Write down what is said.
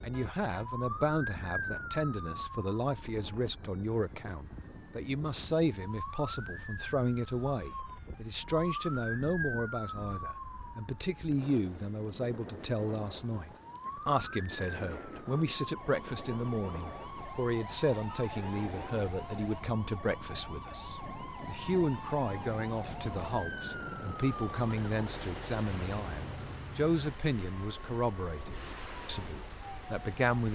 and you have and are bound to have that tenderness for the life he has risked on your account, but you must save him if possible from throwing it away. It is strange to know no more about either, and particularly you, than I was able to tell last night." "Ask him," said Herbert, "when we sit at breakfast in the morning," for he had said on taking leave of Herbert that he would come to breakfast with us. The hue and cry going off to the hulks, and people coming thence to examine the iron, Joe's opinion was corroborated. That began with